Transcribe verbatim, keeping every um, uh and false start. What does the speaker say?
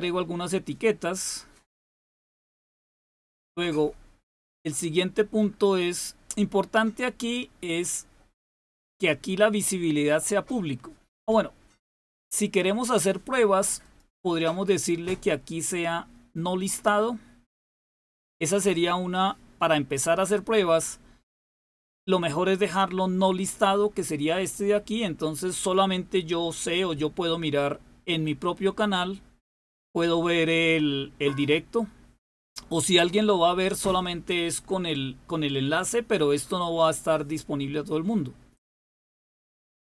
agrego algunas etiquetas. Luego, el siguiente punto es importante aquí es que aquí la visibilidad sea público. Bueno, si queremos hacer pruebas, podríamos decirle que aquí sea no listado. Esa sería una, para empezar a hacer pruebas, lo mejor es dejarlo no listado, que sería este de aquí. Entonces solamente yo sé o yo puedo mirar en mi propio canal, puedo ver el, el directo. O si alguien lo va a ver, solamente es con el, con el enlace, pero esto no va a estar disponible a todo el mundo.